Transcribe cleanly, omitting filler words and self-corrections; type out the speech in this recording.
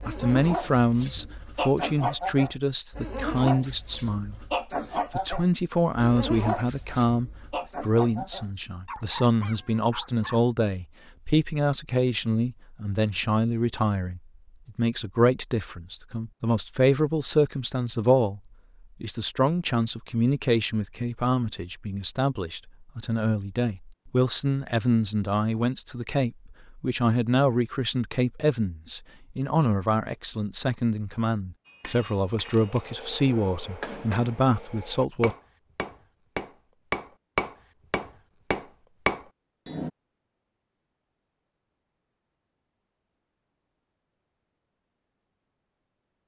After many frowns, fortune has treated us to the kindest smile. For 24 hours we have had a calm with brilliant sunshine. The sun has been obstinate all day, peeping out occasionally and then shyly retiring. It makes a great difference to come. The most favourable circumstance of all is the strong chance of communication with Cape Armitage being established at an early day. Wilson, Evans and I went to the Cape, which I had now rechristened Cape Evans, in honour of our excellent second-in-command. Several of us drew a bucket of seawater and had a bath with salt water.